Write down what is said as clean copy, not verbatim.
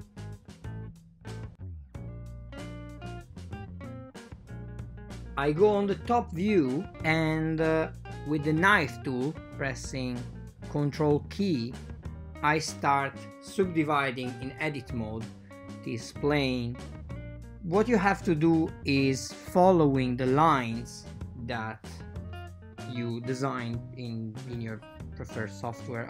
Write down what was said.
I go on the top view and with the knife tool, pressing Ctrl key, I start subdividing in edit mode this plane. What you have to do is following the lines that you designed in your preferred software.